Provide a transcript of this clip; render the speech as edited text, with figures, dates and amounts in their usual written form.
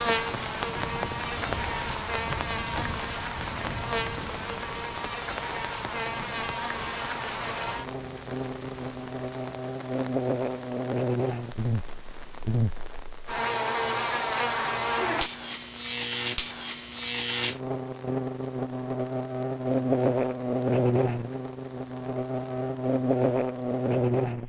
(no speech)